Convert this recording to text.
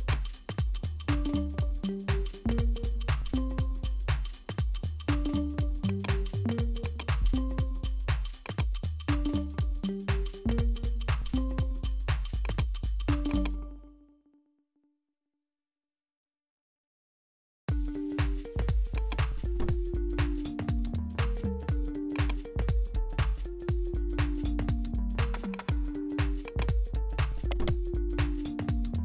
(no speech)